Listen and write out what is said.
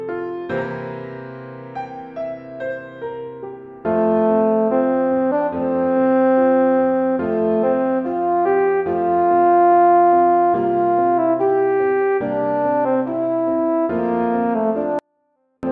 (no speech)